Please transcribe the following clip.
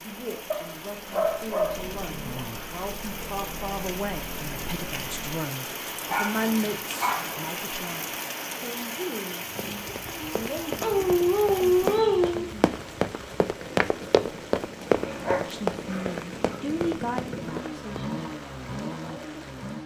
Yeah, and that's my feelings alone. While from far, far away in the pegadash drone, the man makes like a child. Actually, duly guided by